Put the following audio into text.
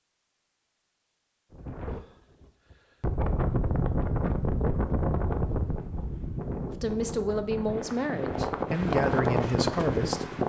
After Mr. Willoughby Mould's marriage. And gathering in his harvest,